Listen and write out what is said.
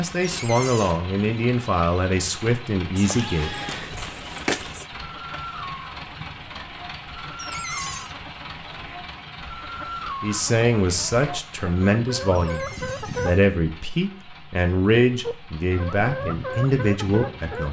As they swung along in Indian file at a swift and easy gait, he sang with such tremendous volume that every peak and ridge gave back an individual echo.